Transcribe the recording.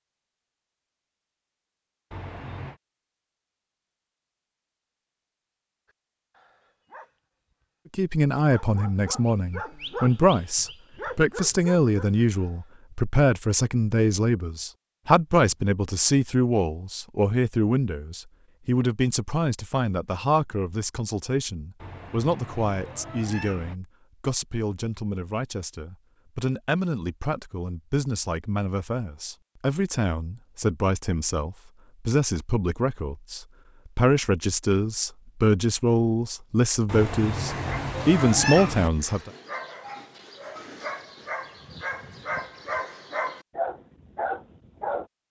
Keeping an eye upon him next morning, when Bryce, breakfasting earlier than usual, prepared for a second day's labours. Had Bryce been able to see through walls or hear through windows, he would have been surprised to find that the Harker of this consultation was not the quiet, easy-going, gossipy old gentleman of Wrychester, but an eminently practical and business-like man of affairs. Every town, said Bryce to himself, possesses public records, parish registers, Burgess rolls, lists of voters. Even small towns have that.